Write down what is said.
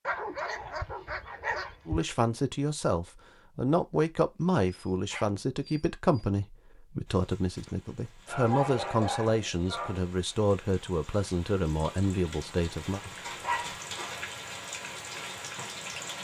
Foolish fancy to yourself, and not wake up my foolish fancy to keep it company," retorted Mrs. Nickleby. If her mother's consolations could have restored her to a pleasanter and more enviable state of mind.